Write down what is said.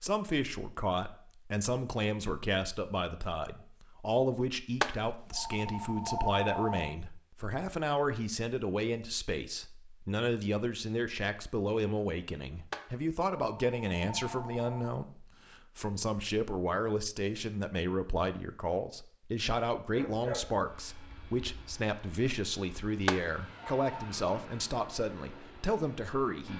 Some fish were caught, and some clams were cast up by the tide, all of which eked out the scanty food supply that remained. For half an hour he sent it away into space, none of the others in their shacks below him awakening. Have you thought about getting an answer from the unknown? From some ship or wireless station that may reply to your calls? It shot out great long sparks, which snapped viciously through the air. Collect himself and stop suddenly. Tell them to hurry, he